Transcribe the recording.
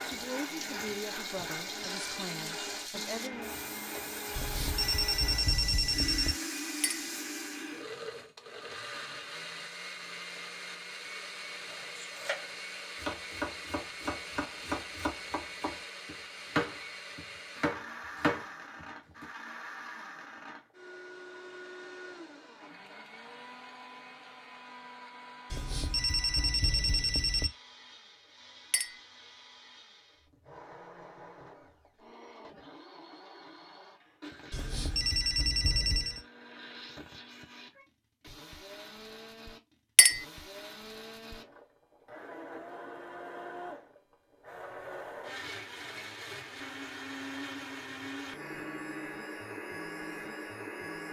To believe with the beauty of a brother, of his clan, of everyone.